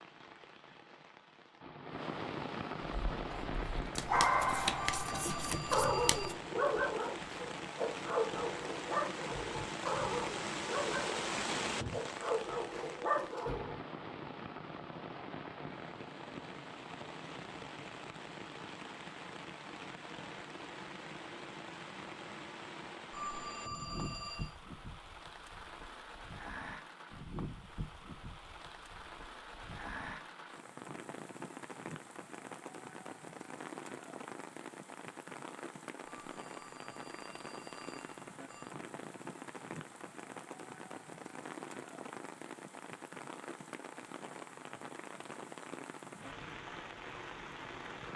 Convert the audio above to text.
(no speech)